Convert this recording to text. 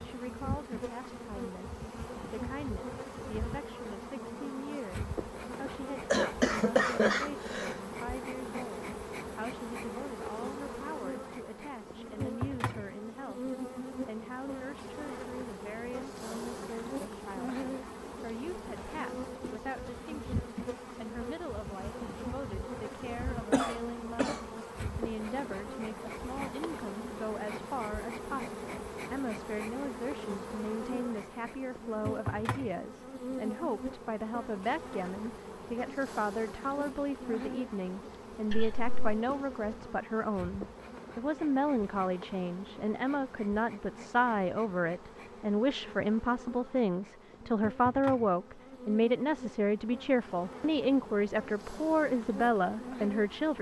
She recalled her past kindness, the kindness, the affection of 16 years, how she had from 5 years old, how she had devoted all her powers to attach and amuse her in health, and how nursed her through the various illnesses of childhood. Her youth had passed without distinction, and her middle of life was devoted to the care of a failing mother, and the endeavor to make a small income go as far as possible. Emma spared no exertions to maintain this happier flow of ideas, and hoped, by the help of backgammon, to get her father tolerably through the evening, and be attacked by no regrets but her own. It was a melancholy change, and Emma could not but sigh over it, and wish for impossible things, till her father awoke, and made it necessary to be cheerful. Many inquiries after poor Isabella and her children